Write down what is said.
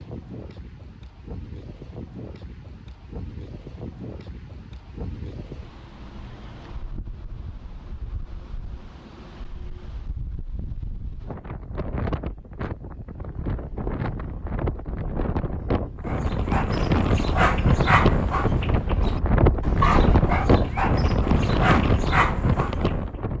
(no speech)